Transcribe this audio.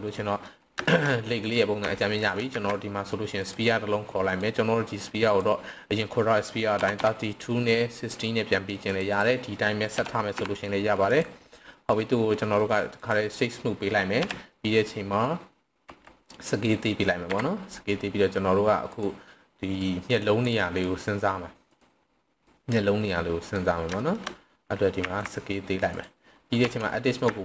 လို့ကျွန်တော်လေကလေးရဲ့ပုံစံအကြမ်းမြင်ကြပြီကျွန်တော်ဒီမှာဆိုလို့ရှိရင် sphere တစ်လုံးခေါ်လိုက်မယ်ကျွန်တော်တို့ဒီ sphere ကိုတော့အရင်ခေါ်ထားတဲ့ sphere အတိုင်း32နဲ့16နဲ့ပြန်ပြီးကျင်လေရတယ်ဒီတိုင်းပဲဆက်ထားမယ်ဆိုလို့ရှိရင်လည်းရပါတယ်ဟုတ်ပြီသူ့ကိုကျွန်တော်တို့ကခါလေး shape smooth ပေးလိုက်မယ်ပြီးတဲ့အချိန်မှာစကေးသေးပေးလိုက်မယ်ပေါ့နော်စကေးသေးပြီးတော့ကျွန်တော်တို့ကအခုဒီမျက်လုံးနေရာလေးကိုစဉ်းစားမယ်မျက်လုံးနေရာလေးကိုစဉ်းစားမယ်ပေါ့နော်အဲ့တော့ဒီမှာစကေးသေးလိုက်မယ်ပြီးတဲ့အချိန်မှာ edit mode